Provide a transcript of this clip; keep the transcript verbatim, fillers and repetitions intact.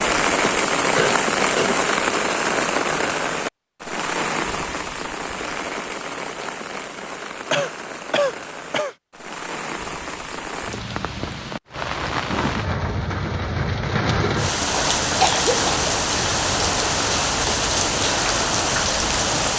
(no speech)